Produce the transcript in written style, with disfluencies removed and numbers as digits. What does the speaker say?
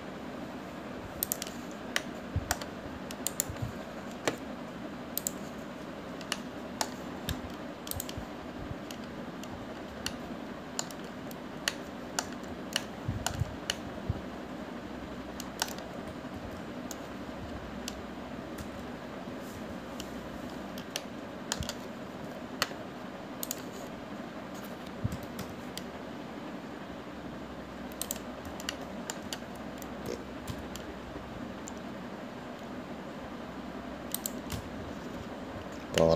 (no speech)